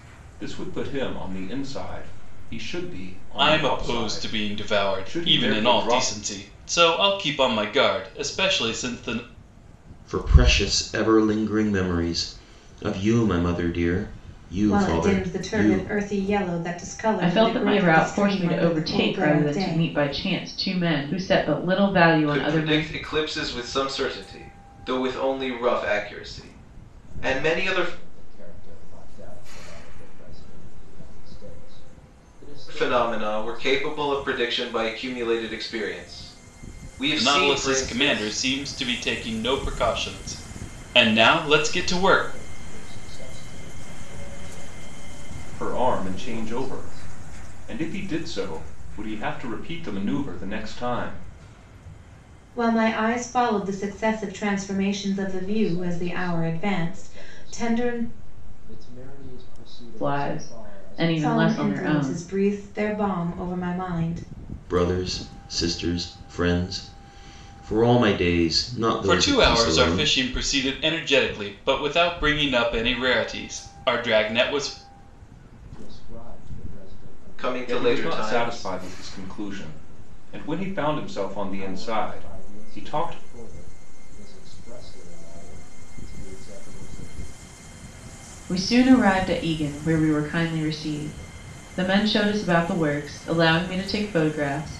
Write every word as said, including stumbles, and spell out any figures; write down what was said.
This would put him on the inside. He should be on I'm the outside. opposed to being devoured, should even in all drop? decency. So I'll keep on my guard, especially since the... For precious, ever-lingering memories of you, my mother dear. You, While Father. It dimmed the turbid, you. earthy yellow that discolored I felt that my route forced me to overtake rather than to meet by chance two men who set but little value on other men. Could predict eclipses with some certainty, though with only rough accuracy. And many other phenomena were capable of prediction by accumulated experience. We have the Nautilus's seen commander seems to be taking no precautions. And now, let's get to work. Her arm and change over. And if he did so, would he have to repeat the maneuver the next time? While my eyes followed the successive transformations of the view as the hour advanced, tender and flies, and even less on their own, breathed their balm over my mind. Brothers, sisters, friends, for all my days, not those. For two hours our fishing proceeded energetically, but without bringing up any rarities. Our dragnet was coming to later times. He was not satisfied with his conclusion, and when he found himself on the inside, he talked We soon arrived at Egan, where we were kindly received. The men showed us about the works, allowing me to take photographs,